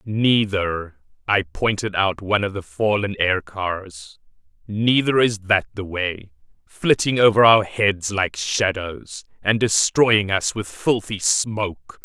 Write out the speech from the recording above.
Neither, I pointed out one of the fallen air cars. Neither is that the way, flitting over our heads like shadows and destroying us with filthy smoke.